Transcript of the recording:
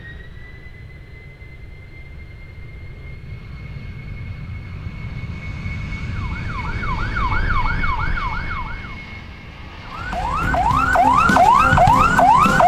(no speech)